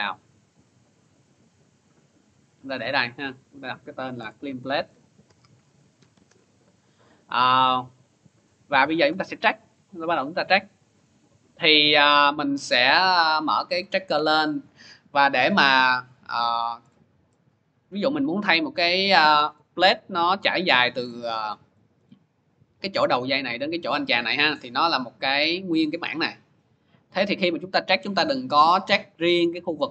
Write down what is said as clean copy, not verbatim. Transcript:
nào. Chúng ta để đây ha, chúng ta đặt cái tên là clean plate. Và bây giờ chúng ta sẽ track, bắt đầu chúng ta track. Thì mình sẽ mở cái tracker lên, và để mà ví dụ mình muốn thay một cái plate nó trải dài từ cái chỗ đầu dây này đến cái chỗ anh chàng này ha, thì nó là một cái nguyên cái mảng này. Thế thì khi mà chúng ta track, chúng ta đừng có track riêng cái khu vực